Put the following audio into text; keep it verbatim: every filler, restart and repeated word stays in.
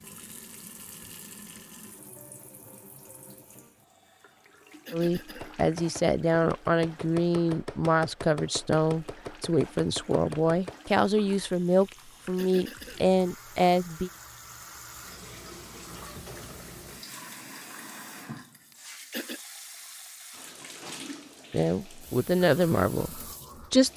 As he sat down on a green moss-covered stone to wait for the squirrel boy. Cows are used for milk, for meat, and as beef. Now, with another marble. Just